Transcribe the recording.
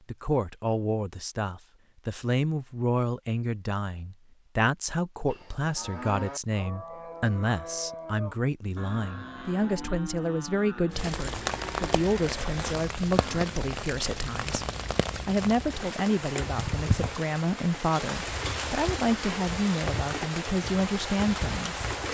The court all wore the stuff, the flame of royal anger dying. That's how court plaster got its name, unless I'm greatly lying. The youngest twin sailor is very good-tempered, but the oldest twin sailor can look dreadfully fierce at times. I have never told anybody about them except Grandma and Father, but I would like to have you know about them because you understand things.